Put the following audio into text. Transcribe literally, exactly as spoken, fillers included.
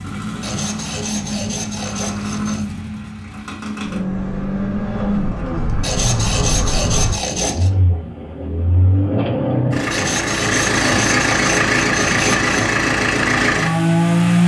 (no speech)